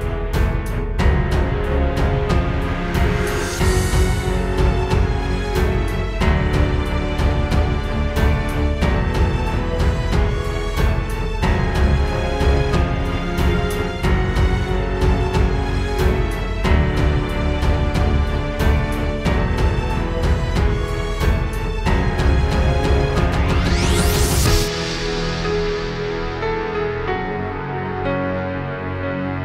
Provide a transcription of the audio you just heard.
(no speech)